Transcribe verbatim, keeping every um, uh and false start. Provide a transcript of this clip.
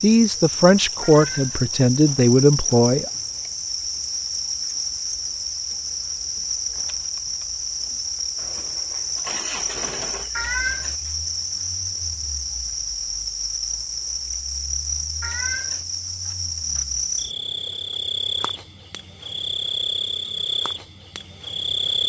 These the French court had pretended they would employ